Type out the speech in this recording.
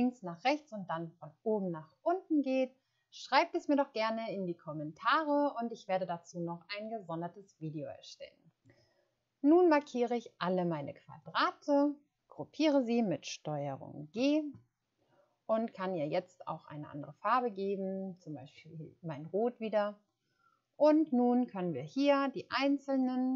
links nach rechts und dann von oben nach unten geht. Schreibt es mir doch gerne in die Kommentare und ich werde dazu noch ein gesondertes Video erstellen. Nun markiere ich alle meine Quadrate, gruppiere sie mit STRG G und kann ihr jetzt auch eine andere Farbe geben, zum Beispiel mein Rot wieder. Und nun können wir hier die einzelnen